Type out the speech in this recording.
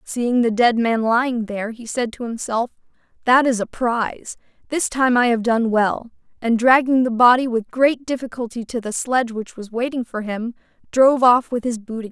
Seeing the dead man lying there, he said to himself, "That is a prize. This time I have done well," and dragging the body with great difficulty to the sledge which was waiting for him, drove off with his booty.